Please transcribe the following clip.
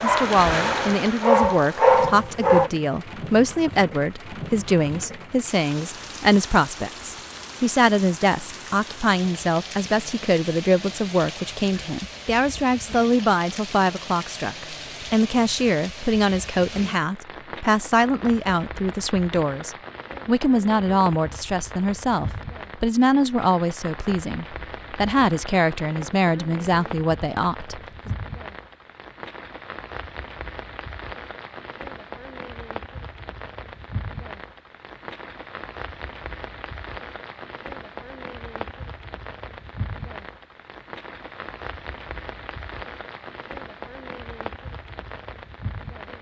Mr. Waller, in the intervals of work, talked a good deal, mostly of Edward, his doings, his sayings, and his prospects. He sat at his desk, occupying himself as best he could with the driblets of work which came to him. The hours dragged slowly by till 5 o'clock struck, and the cashier, putting on his coat and hat, passed silently out through the swing doors. Wickham was not at all more distressed than herself, but his manners were always so pleasing. That had his character and his marriage been exactly what they ought.